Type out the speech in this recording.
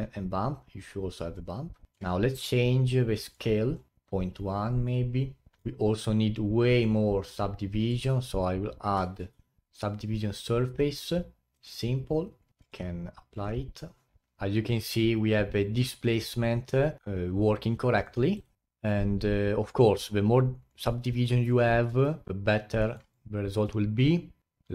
and bump. You should also have a bump. Now let's change the scale, 0.1 maybe. We also need way more subdivision, so I will add subdivision surface, simple, can apply it. As you can see, we have a displacement working correctly. And of course, the more subdivision you have, the better the result will be.